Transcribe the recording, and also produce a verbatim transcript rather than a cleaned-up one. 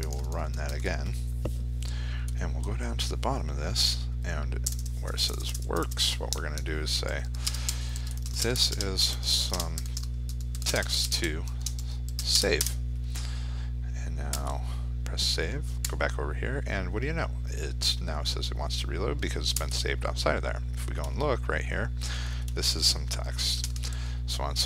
We will run that again. And we'll go down to the bottom of this, and where it says works, what we're going to do is say, this is some text to save. And now press save, go back over here, and what do you know? It now says it wants to reload because it's been saved outside of there. If we go and look right here, this is some text. So on